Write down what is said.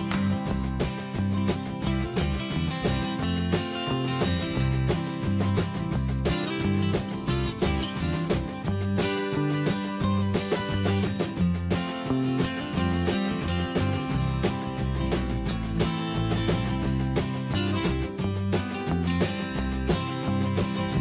(no speech)